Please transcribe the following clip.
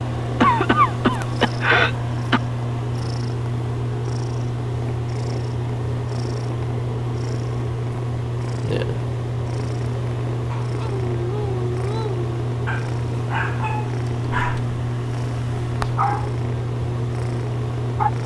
(no speech)